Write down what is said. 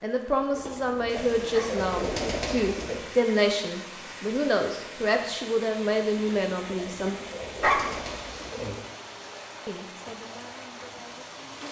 And the promises I made her just now, too. Damnation. But who knows? Perhaps she would have made a new man of me some... Say goodbye, Uncle Legacy.